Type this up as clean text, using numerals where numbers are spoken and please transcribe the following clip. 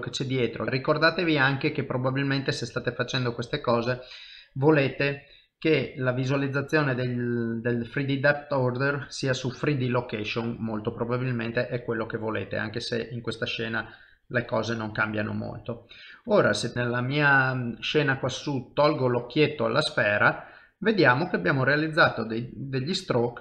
che c'è dietro. Ricordatevi anche che probabilmente se state facendo queste cose volete che la visualizzazione del 3D Depth Order sia su 3D Location, molto probabilmente è quello che volete, anche se in questa scena le cose non cambiano molto. Ora, se nella mia scena quassù tolgo l'occhietto alla sfera, vediamo che abbiamo realizzato degli stroke